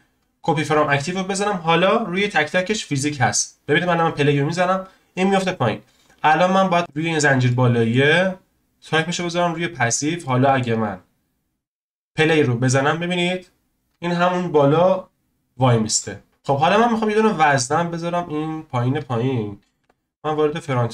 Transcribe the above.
کپی فرام اکتیو رو بزنم. حالا روی تک تکش فیزیک هست. ببینید من پلی رو میزنم این میفته پایین. الان من باید روی این زنجیر بالاییه تایپش رو بذارم روی پسیو. حالا اگه من پلی رو بزنم ببینید این همون بالا وای میسته. خب حالا من میخوام یه دونه وزنم بذارم این پایین. من وارد فرانت